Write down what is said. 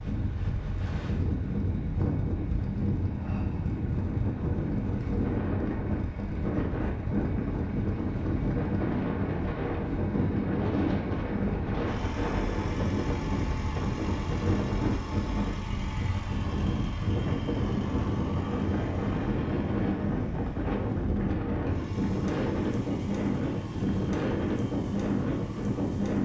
(no speech)